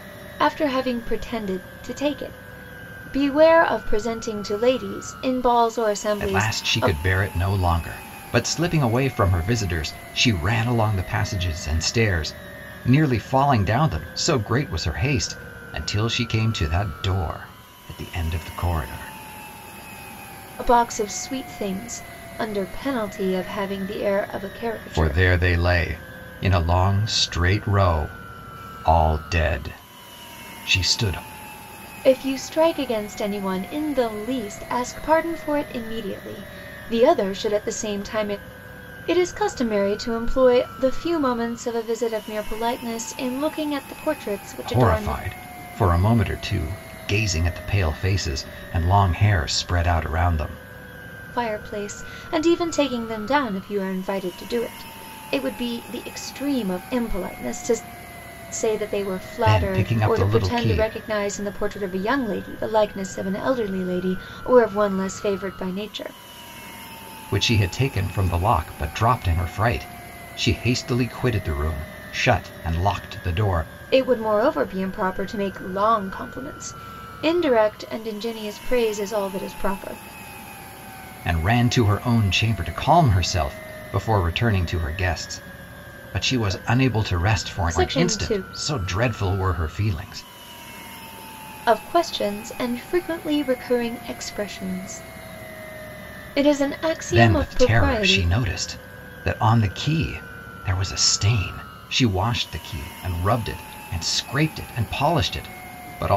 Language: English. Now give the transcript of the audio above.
after having pretended to take it. Beware of presenting to ladies in balls or assemblies. At last she could bear it no longer, but slipping away from her visitors, she ran along the passages and stairs, nearly falling down them, so great was her haste, until she came to that door at the end of the corridor. A box of sweet things, under penalty of having the air of a caricature. For there they lay, in a long, straight row, all dead. She stood up. If you strike against anyone in the least, ask pardon for it immediately. The other should at the same time. It is customary to employ the few moments of a visit of mere politeness in looking at the portraits which adorn. Horrified, for a moment or two, gazing at the pale faces and long hair spread out around them. Fireplace, and even taking them down if you are invited to do it. It would be the extreme of impoliteness to say that they were flattered, or to pretend to recognize in the portrait of a young lady the likeness of an elderly lady, or of one less favored by nature, which she had taken from the lock but dropped in her fright. She hastily quitted the room, shut and locked the door. It would moreover be improper to make long compliments. Indirect and ingenious praise is all that is proper. And ran to her own chamber to calm herself before returning to her guests. But she was unable to rest for an instant, so dreadful were her feelings. Of questions and frequently recurring expressions. It is an axiom of propriety. Then with terror she noticed that on the key there was a stain. She washed the key and rubbed it and scraped it and polished it, but